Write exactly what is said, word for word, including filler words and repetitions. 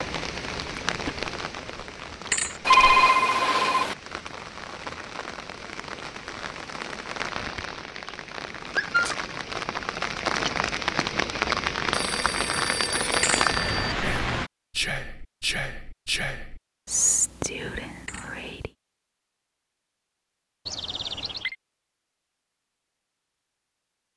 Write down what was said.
J, J, J. Student Radio.